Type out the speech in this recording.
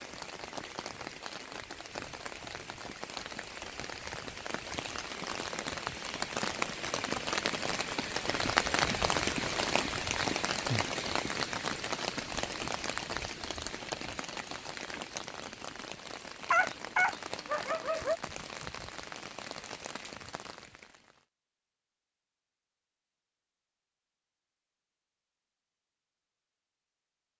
(no speech)